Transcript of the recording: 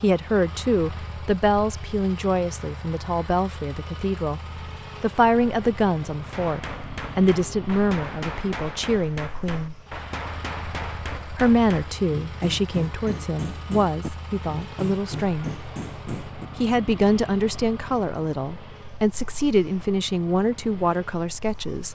He had heard, too, the bells pealing joyously from the tall belfry of the cathedral, the firing of the guns on the fort, and the distant murmur of the people cheering their queen. Her manner, too, as she came towards him, was, he thought, a little strange. He had begun to understand color a little, and succeeded in finishing 1 or 2 watercolor sketches,